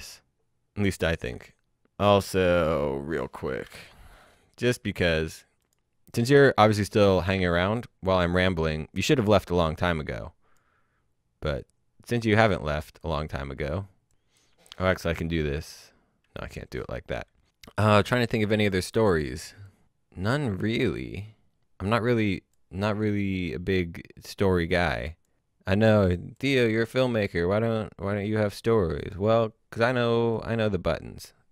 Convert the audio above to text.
At least I think. Also, real quick, just because, since you're obviously still hanging around while I'm rambling, you should have left a long time ago. But since you haven't left a long time ago, oh, actually I can do this. No, I can't do it like that. Trying to think of any other stories. None really. I'm not really a big story guy. I know, Theo, you're a filmmaker. Why don't you have stories? Well, because I know the buttons.